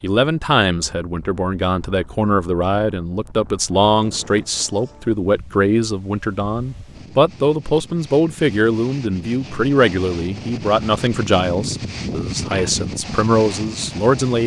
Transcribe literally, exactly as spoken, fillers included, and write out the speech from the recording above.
Eleven times had Winterbourne gone to that corner of the ride and looked up its long, straight slope through the wet grays of winter dawn. But though the postman's bowed figure loomed in view pretty regularly, he brought nothing for Giles. His hyacinths, primroses, lords and ladies,